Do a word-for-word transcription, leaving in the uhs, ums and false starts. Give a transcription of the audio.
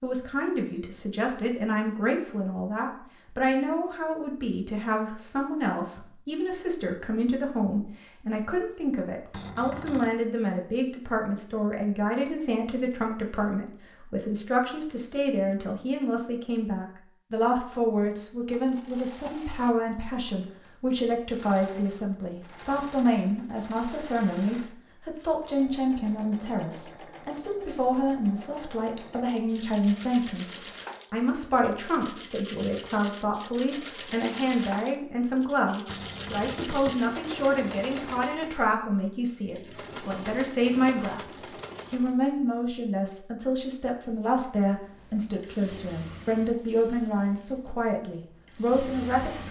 It was kind of you to suggest it, and I am grateful and all that; but I know how it would be to have some one else, even a sister, come into the home, and I couldn't think of it." Allison landed them at a big department store, and guided his aunt to the trunk department, with instructions to stay there until he and Leslie came back. The last four words were given with a sudden power and passion which electrified the assembly. Bart Dalmain, as master of ceremonies, had sought Jane Champion on the terrace, and stood before her in the soft light of the hanging Chinese lanterns. "I must buy a trunk," said Julia Cloud thoughtfully, "and a hand bag, and some gloves. But I suppose nothing short of getting caught in a trap will make you see it, so I'd better save my breath." He remained motionless until she stepped from the last stair and stood close to him, rendered the opening lines so quietly, rose in a rapid